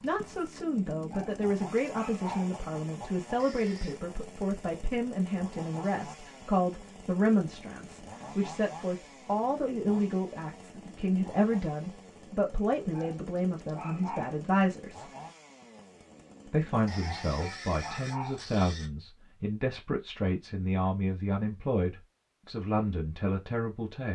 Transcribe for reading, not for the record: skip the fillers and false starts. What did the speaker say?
Not so soon, though, but that there was a great opposition in the Parliament to a celebrated paper put forth by Pym and Hampden and the rest, called the Remonstrance, which set forth all the illegal acts that the king had ever done, but politely laid the blame of them on his bad advisers. They find themselves by tens of thousands in desperate straits in the army of the unemployed. Of London tell a terrible tale.